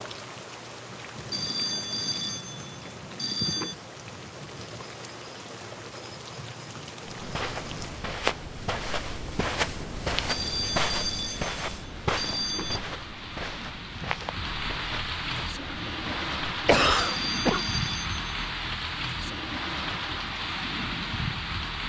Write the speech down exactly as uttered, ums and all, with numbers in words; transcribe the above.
(no speech)